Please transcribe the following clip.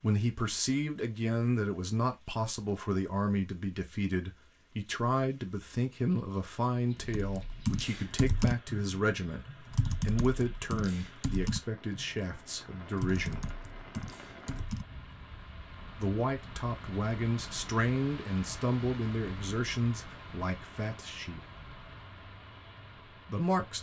When he perceived again that it was not possible for the army to be defeated, he tried to bethink him of a fine tale which he could take back to his regiment, and with it turn the expected shafts of derision. The white-topped wagons strained and stumbled in their exertions like fat sheep. The marks